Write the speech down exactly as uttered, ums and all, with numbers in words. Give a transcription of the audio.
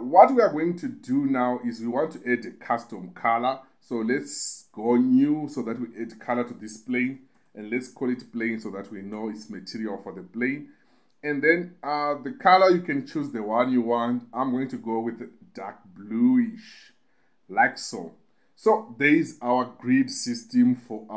What we are going to do now is we want to add a custom color. So let's go new so that we add color to this plane, and let's call it plane so that we know it's material for the plane. And then uh, the color, you can choose the one you want. I'm going to go with the dark bluish, like so. So there is our grid system for our